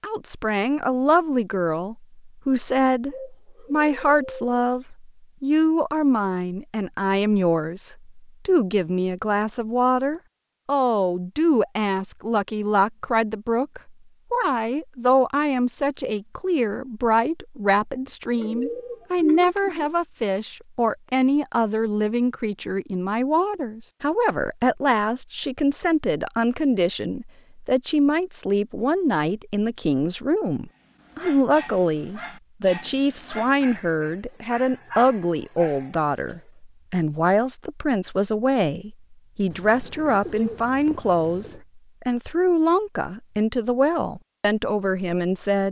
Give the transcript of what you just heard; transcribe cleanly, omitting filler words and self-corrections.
out sprang a lovely girl, who said, "My heart's love, you are mine and I am yours. Do give me a glass of water." "Oh, do ask, Lucky Luck," cried the brook. "Why, though I am such a clear, bright, rapid stream, I never have a fish or any other living creature in my waters." However, at last she consented on condition that she might sleep one night in the king's room. Unluckily, the chief swineherd had an ugly old daughter, and whilst the prince was away, he dressed her up in fine clothes and threw Lanka into the well, bent over him and said,